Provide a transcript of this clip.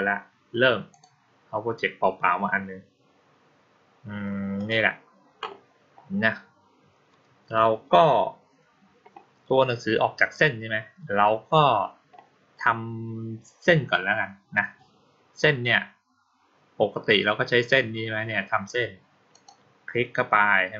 ละเริ่มเอาโปรเจกต์เปล่าๆมาอันนึงนี่แหละนะเราก็ตัวหนังสือออกจากเส้นใช่ไหมเราก็ทำเส้นก่อนแล้วกันนะเส้นเนี่ยปกติเราก็ใช้เส้นนี้ไหมเนี่ยทำเส้นคลิกเข้าไปใช่ไหม